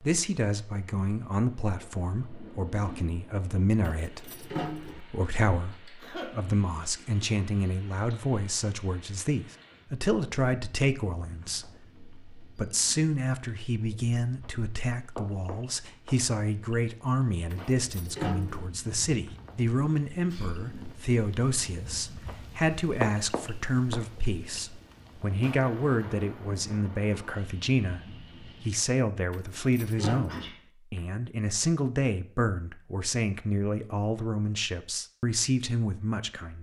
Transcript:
This he does by going on the platform or balcony of the minaret or tower of the mosque and chanting in a loud voice such words as these. Attila tried to take Orleans, but soon after he began to attack the walls, he saw a great army at a distance coming towards the city. The Roman Emperor Theodosius had to ask for terms of peace. When he got word that it was in the Bay of Carthagena, he sailed there with a fleet of his own, and in a single day burned or sank nearly all the Roman ships, received him with much kindness.